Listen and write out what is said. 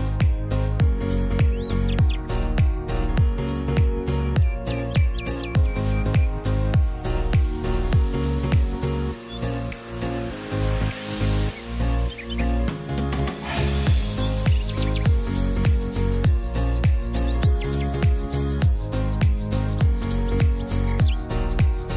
(no speech)